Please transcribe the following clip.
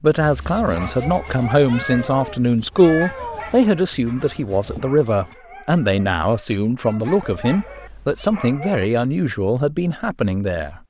But as Clarence had not come home since afternoon school, they had assumed that he was at the river, and they now assumed from the look of him that something very unusual had been happening there.